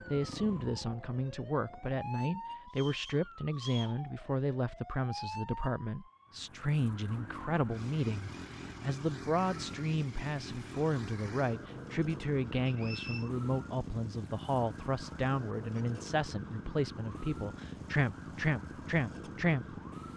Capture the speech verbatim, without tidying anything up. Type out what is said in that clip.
They assumed this on coming to work, but at night, they were stripped and examined before they left the premises of the department. Strange and incredible meeting. As the broad stream passed before him to the right, tributary gangways from the remote uplands of the hall thrust downward in an incessant replacement of people. Tramp, tramp, tramp, tramp.